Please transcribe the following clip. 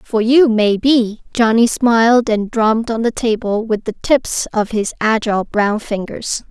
For you, maybe. Johnny smiled and drummed on the table with the tips of his agile brown fingers.